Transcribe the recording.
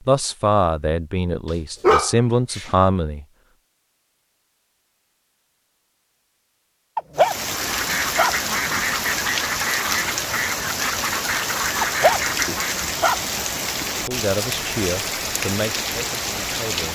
Thus far there had been at least a semblance of harmony. Pulled out of his chair, the mate stepped to the table